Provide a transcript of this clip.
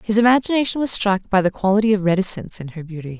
His imagination was struck by the quality of reticence in her beauty.